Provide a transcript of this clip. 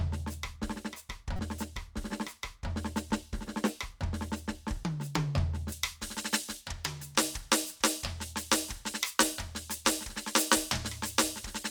(no speech)